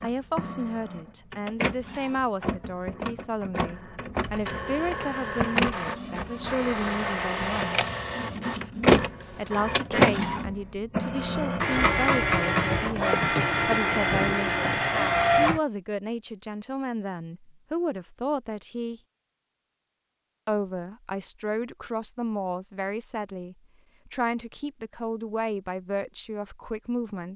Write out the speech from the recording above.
I have often heard it, and in the same hour said Dorothy, solemnly, "and if spirits ever bring music, that will surely be music of love." At last it came, and he did, to be sure, seem very sorry to see her, but he said very little. He was a good-natured gentleman then. Who would have thought that he Over, I strode across the moors very sadly, trying to keep the cold away by virtue of quick movement.